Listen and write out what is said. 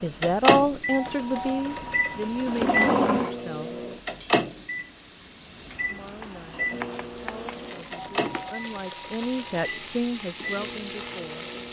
"Is that all?" answered the bee. "Then you may behave yourself. Tomorrow night, the palace shall be built unlike any that king has dwelt in before.